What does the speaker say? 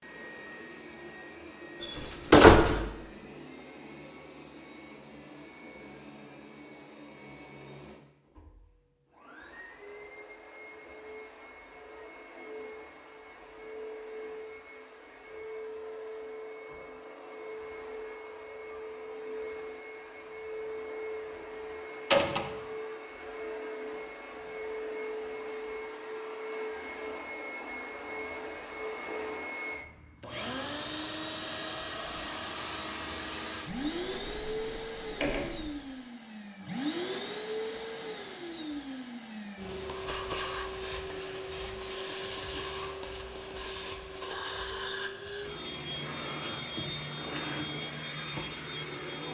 (no speech)